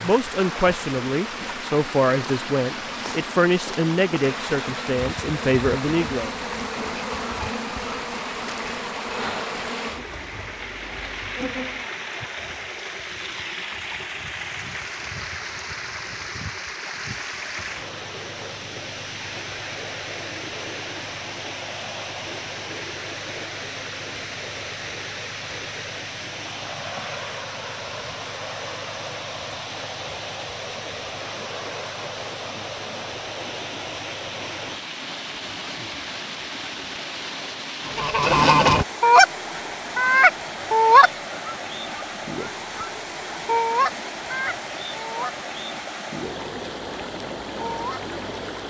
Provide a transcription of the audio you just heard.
Most unquestionably, so far as this went, it furnished a negative circumstance in favor of the Negro.